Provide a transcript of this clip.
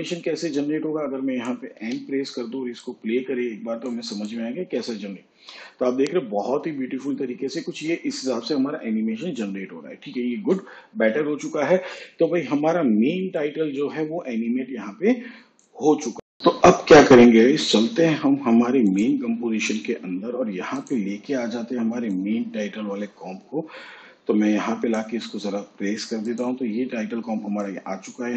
कैसे जनरेट होगा, अगर मैं यहाँ पे एंड प्रेस कर दूं और इसको प्ले करे एक बार तो हमें समझ में आएगा कैसे जनरेट। तो आप देख रहे हैं बहुत ही ब्यूटीफुल तरीके से कुछ ये इस हिसाब से हमारा एनिमेशन जनरेट हो रहा है। ठीक है, ये गुड बेटर हो चुका है। तो भाई हमारा मेन टाइटल जो है वो एनिमेट यहाँ पे हो चुका। तो अब क्या करेंगे, चलते हैं हम हमारे मेन कंपोजिशन के अंदर और यहाँ पे लेके आ जाते हैं हमारे मेन टाइटल वाले कॉम्प को। तो मैं यहाँ पे लाके इसको जरा प्रेस कर देता हूँ, तो ये टाइटल कॉम्प हमारा आ चुका है।